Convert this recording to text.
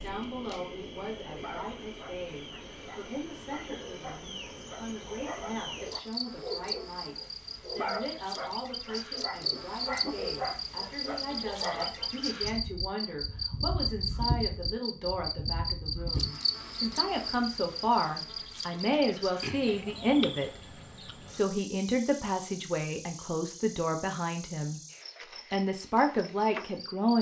Down below, it was as light as day. But in the center of the room hung a great lamp that shone with a bright light, then lit up all the places as bright as day. After he had done that, he began to wonder what was inside of the little door at the back of the room. Since I have come so far, I may as well see the end of it. So he entered the passageway and closed the door behind him. And the spark of light kept growing